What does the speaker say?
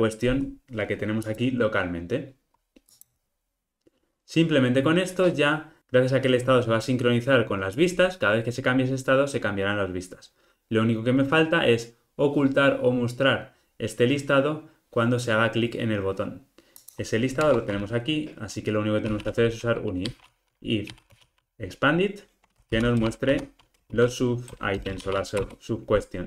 cuestión la que tenemos aquí localmente. Simplemente con esto ya, gracias a que el estado se va a sincronizar con las vistas, cada vez que se cambie ese estado se cambiarán las vistas. Lo único que me falta es ocultar o mostrar este listado cuando se haga clic en el botón. Ese listado lo tenemos aquí, así que lo único que tenemos que hacer es usar un if expanded que nos muestre los sub-items o las sub-questions.